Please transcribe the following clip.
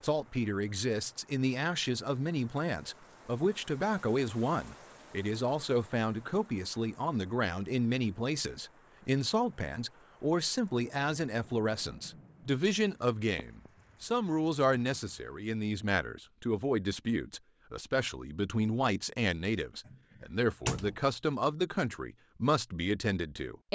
Saltpeter exists in the ashes of many plants, of which tobacco is one. It is also found copiously on the ground in many places, in salt pans, or simply as an efflorescence. Division of game. Some rules are necessary in these matters to avoid disputes, especially between whites and natives, and therefore the custom of the country must be attended to.